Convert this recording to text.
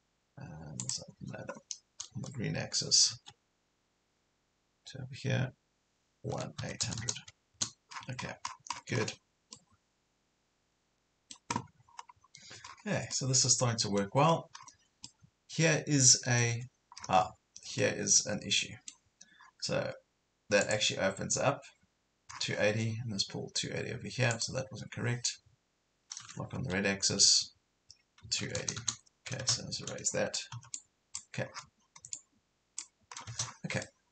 Let's open that up on the green axis. So over here, 1,800. Okay, good. Okay, so this is starting to work well. Here is an issue. So that actually opens up 280, and let's pull 280 over here, so that wasn't correct. Lock on the red axis, 280. Okay, so let's erase that. Okay.